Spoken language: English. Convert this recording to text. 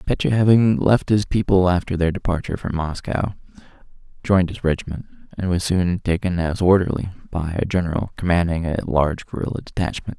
Petya, having left his people after their departure from Moscow, joined his regiment and was soon taken as orderly by a general commanding a large guerrilla detachment.